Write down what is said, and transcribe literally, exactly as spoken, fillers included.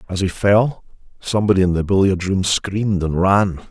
As he fell, somebody in the billiards room screamed and ran.